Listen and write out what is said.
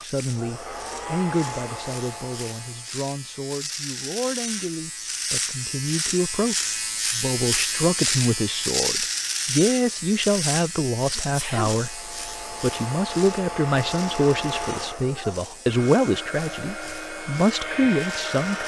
Suddenly, angered by the sight of Bobo and his drawn sword, he roared angrily, but continued to approach. Bobo struck at him with his sword. "Yes, you shall have the lost half-hour, but you must look after my son's horses for the space of as well as tragedy. Must create some